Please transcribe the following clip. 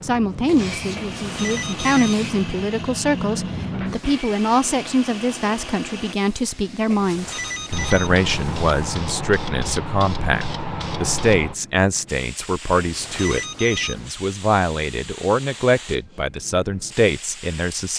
Simultaneously with these moves and counter-moves in political circles, the people in all sections of this vast country began to speak their minds. Confederation was in strictness a compact. The states, as states, were parties to it. Obligations was violated or neglected by the southern states in their society.